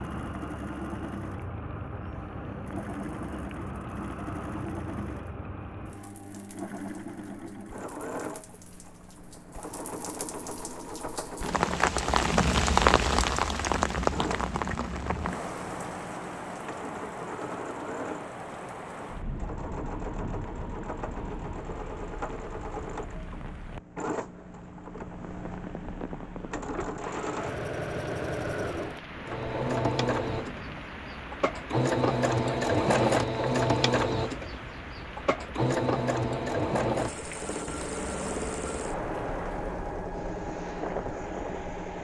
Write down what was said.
(no speech)